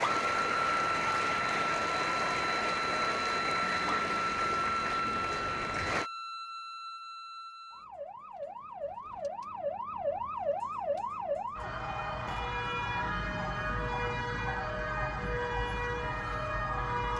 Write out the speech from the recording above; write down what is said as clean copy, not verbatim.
(no speech)